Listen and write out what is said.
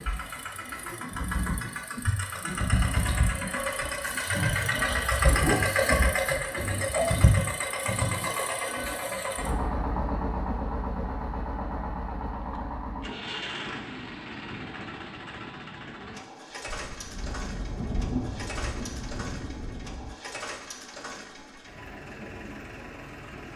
(no speech)